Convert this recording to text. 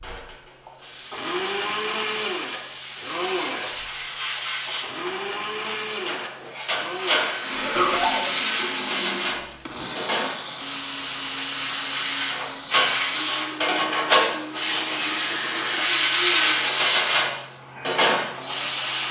(no speech)